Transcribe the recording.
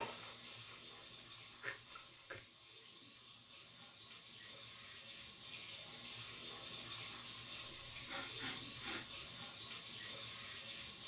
(no speech)